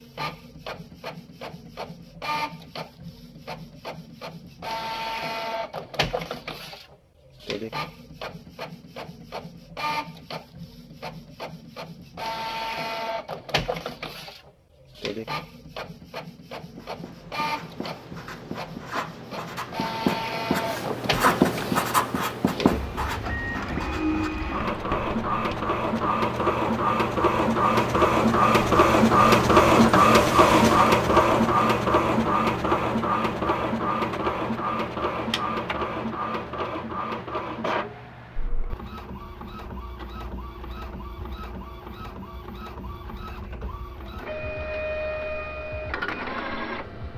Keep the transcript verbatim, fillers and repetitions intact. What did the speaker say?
Ready? Ready?